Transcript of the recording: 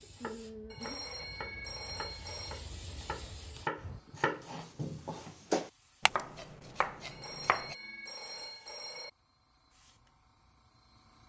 Mhm.